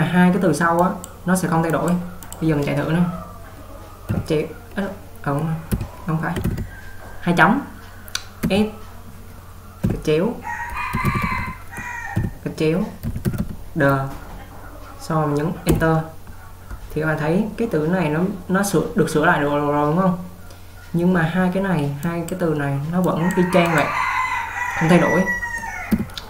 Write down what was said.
Hai cái từ sau á nó sẽ không thay đổi. Bây giờ mình chạy thử nè. Không phải. 2 chấm S gạch chéo D, sau mình nhấn enter thì các bạn thấy cái từ này nó được sửa lại rồi đúng không? Nhưng mà hai cái từ này nó vẫn y chang vậy, không thay đổi.